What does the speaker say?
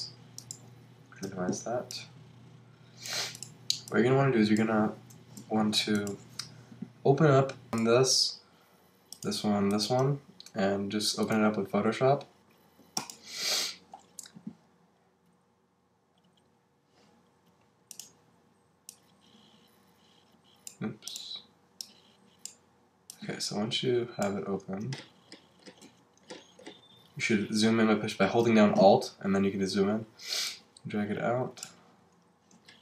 minimize that. What you're going to want to do is you're going to want to open up this one, and just open it up with Photoshop. Oops. Okay, so once you have it open, you should zoom in by holding down Alt, and then you can just zoom in. Drag it out.